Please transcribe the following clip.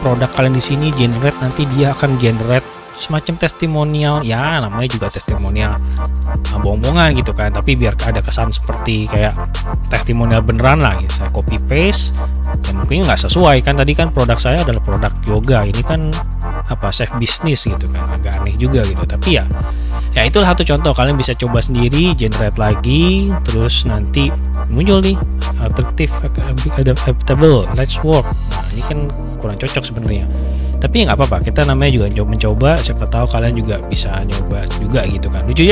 produk kalian di sini generate, nanti dia akan generate semacam testimonial, ya namanya juga testimonial, bohong-bohongan gitu kan, tapi biar ada kesan seperti kayak testimonial beneran lah gitu. Saya copy paste, dan mungkin nggak sesuai kan, tadi kan produk saya adalah produk yoga, ini kan apa, safe business gitu kan, agak aneh juga gitu. Tapi ya itulah satu contoh, kalian bisa coba sendiri, generate lagi, terus nanti muncul nih attractive, adaptable, let's work. Nah ini kan kurang cocok sebenarnya, tapi nggak apa-apa, kita namanya juga mencoba, siapa tahu kalian juga bisa nyoba juga gitu kan. Lucu